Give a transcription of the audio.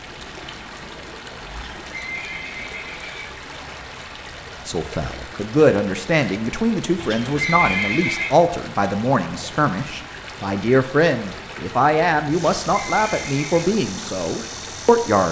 So fell. The good understanding between the two friends was not in the least altered by the morning's skirmish. "My dear friend, if I am, you must not laugh at me for being so. Courtyard